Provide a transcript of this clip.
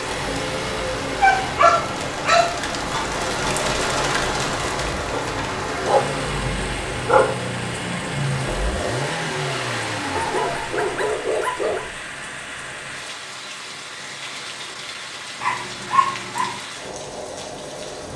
(no speech)